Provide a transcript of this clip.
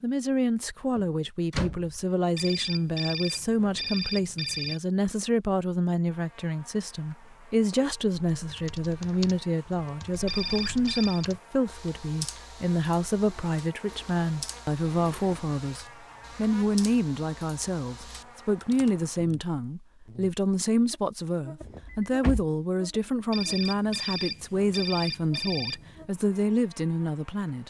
The misery and squalor which we people of civilization bear with so much complacency as a necessary part of the manufacturing system is just as necessary to the community at large as a proportionate amount of filth would be in the house of a private rich man. Life of our forefathers, men who were named like ourselves, spoke nearly the same tongue, lived on the same spots of earth, and therewithal were as different from us in manners, habits, ways of life and thought, as though they lived in another planet.